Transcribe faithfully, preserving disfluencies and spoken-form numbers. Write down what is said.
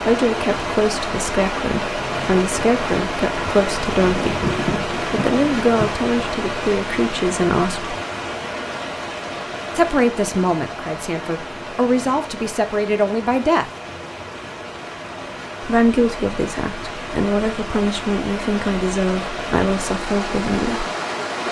Audrey kept close to the Scarecrow, and the Scarecrow kept close to Dorothy. But the little girl turned to the queer creatures and asked, "Separate this moment," cried Sandford, "or resolve to be separated only by death." But I am guilty of this act, and whatever punishment you think I deserve, I will suffer with you.